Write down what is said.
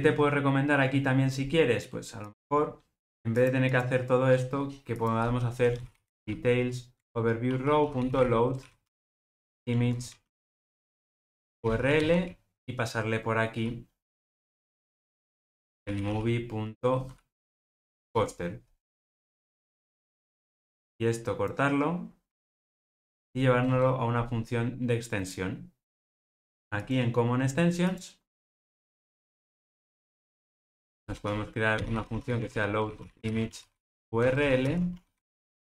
Te puedo recomendar aquí también si quieres, pues a lo mejor en vez de tener que hacer todo esto, que podamos hacer details overview row.load image URL y pasarle por aquí el movie.poster. Y esto cortarlo y llevárnoslo a una función de extensión. Aquí en Common Extensions nos podemos crear una función que sea load image URL